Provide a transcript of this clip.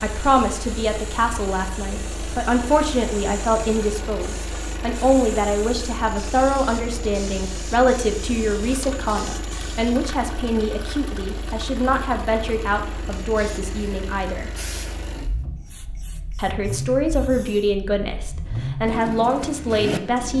I promised to be at the castle last night, but unfortunately I felt indisposed, and only that I wished to have a thorough understanding relative to your recent conduct, and which has pained me acutely. I should not have ventured out of doors this evening either. Had heard stories of her beauty and goodness, and had longed to slay the best he